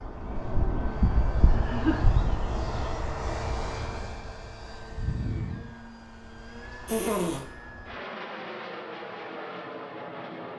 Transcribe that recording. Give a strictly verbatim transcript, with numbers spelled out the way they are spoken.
Mm-hmm.